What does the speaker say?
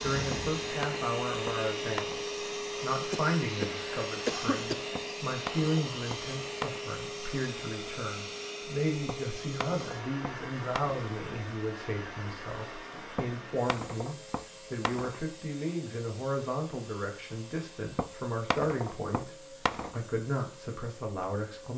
during the first half hour of our advance, not finding the discovered spring. My feelings of intense suffering appeared to return. Lady Josiane, these invaluable, he would say to himself. He informed me that we were 50 leagues in a horizontal direction distant from our starting point. I could not suppress a loud exclamation.